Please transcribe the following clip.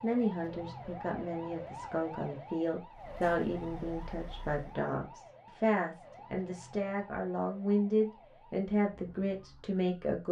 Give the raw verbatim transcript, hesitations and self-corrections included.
Many hunters pick up many of the skunk on the field without even being touched by the dogs. Fast, and the stag are long-winded and have the grit to make a good